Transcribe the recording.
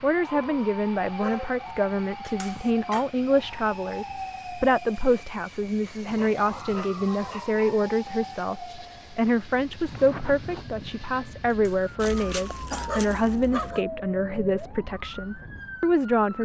Orders had been given by Bonaparte's government to detain all English travelers, but at the post houses Mrs. Henry Austen gave the necessary orders herself, and her French was so perfect that she passed everywhere for a native, and her husband escaped under this protection. A picture was drawn from